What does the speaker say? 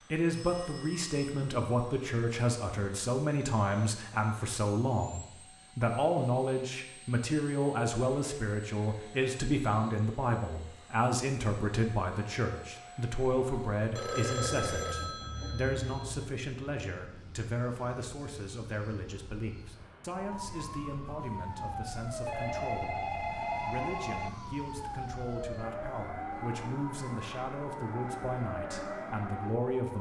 It is but the restatement of what the Church has uttered so many times and for so long, that all knowledge, material as well as spiritual, is to be found in the Bible, as interpreted by the Church. The toil for bread is incessant. There is not sufficient leisure to verify the sources of their religious beliefs. Science is the embodiment of the sense of control. Religion yields the control to that power which moves in the shadow of the woods by night and the glory of the